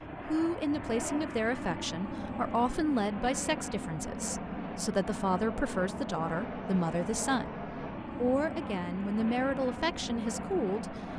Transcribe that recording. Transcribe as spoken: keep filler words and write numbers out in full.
who, in the placing of their affection, are often led by sex differences, so that the father prefers the daughter, the mother the son. Or again, when the marital affection has cooled,